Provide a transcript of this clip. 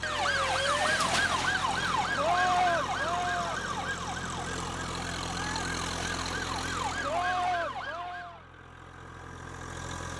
(no speech)